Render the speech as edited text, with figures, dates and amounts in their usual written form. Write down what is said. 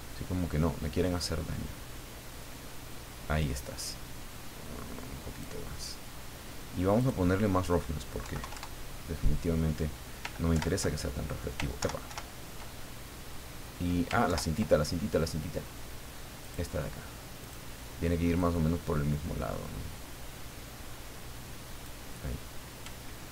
Así como que no, me quieren hacer daño. Ahí estás. Un poquito más. Y vamos a ponerle más roughness porque definitivamente no me interesa que sea tan reflectivo. Epa. Y la cintita. Esta de acá. Tiene que ir más o menos por el mismo lado, ¿no? Ahí.